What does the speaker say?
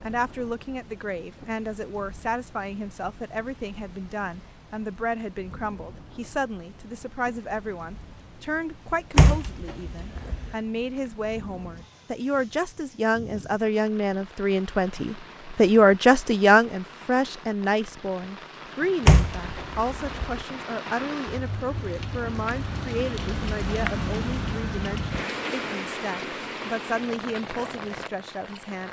And after looking at the grave, and as it were satisfying himself that everything had been done and the bread had been crumbled, he suddenly, to the surprise of everyone, turned, quite composedly even, and made his way homeward. "That you are just as young as other young men of 23, that you are just a young and fresh and nice boy. Green, in fact." All such questions are utterly inappropriate for a mind created with an idea of only 3 dimensions, if instead. But suddenly he impulsively stretched out his hand